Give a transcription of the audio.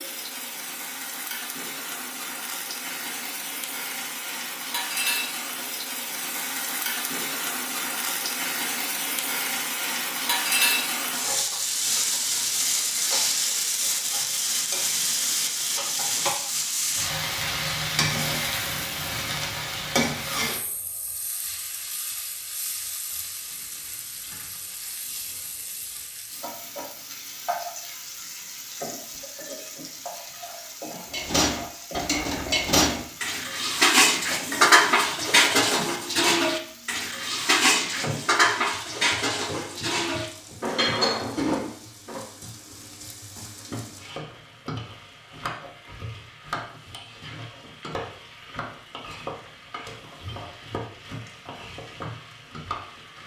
(no speech)